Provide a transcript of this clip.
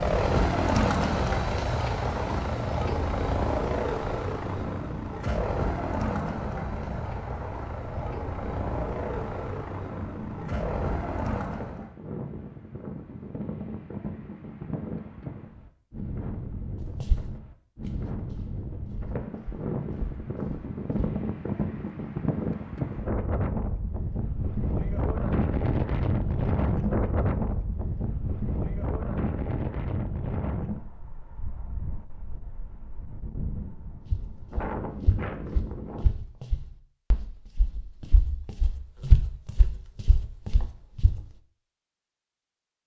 (no speech)